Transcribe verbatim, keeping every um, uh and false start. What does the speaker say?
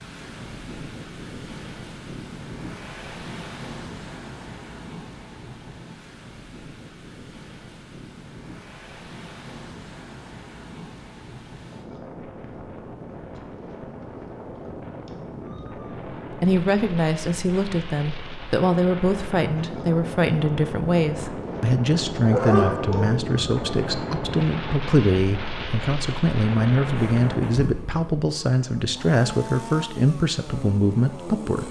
And he recognized as he looked at them that while they were both frightened, they were frightened in different ways. I had just strength enough to master Soapstick's obstinate proclivity, and consequently my nerves began to exhibit palpable signs of distress with her first imperceptible movement upward.